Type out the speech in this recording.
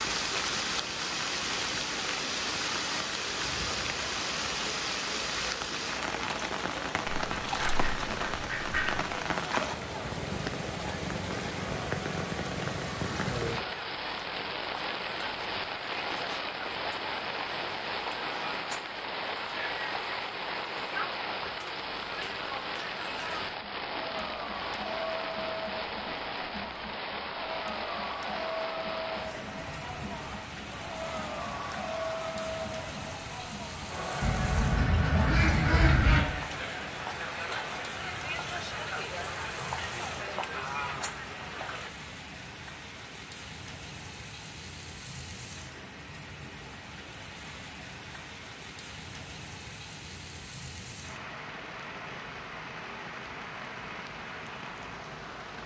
(no speech)